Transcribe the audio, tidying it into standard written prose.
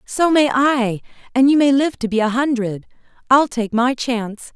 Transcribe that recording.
So may I, and you may live to be 100. I'll take my chance.